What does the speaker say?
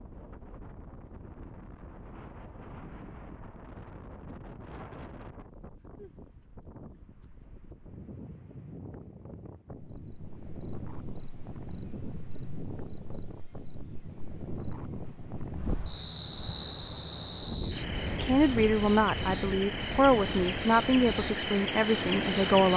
Candid Reader will not, I believe, quarrel with me for not being able to explain everything as I go along.